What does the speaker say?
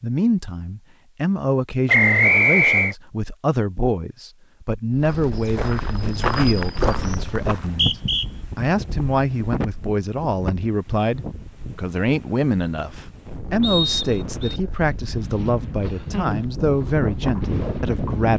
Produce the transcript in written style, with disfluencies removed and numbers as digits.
the meantime, M.O. occasionally had relations with other boys, but never wavered in his real preference for Edmund. I asked him why he went with boys at all, and he replied, "'Cause there ain't women enough." M.O. states that he practices the love bite at times, though very gently, out of gratitude